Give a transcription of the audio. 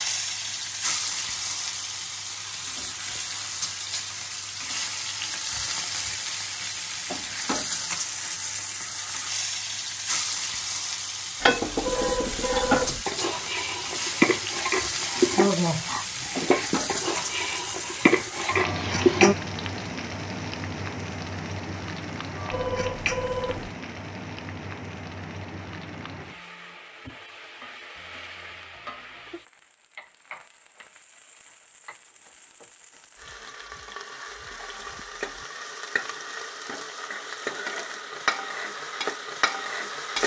Okay.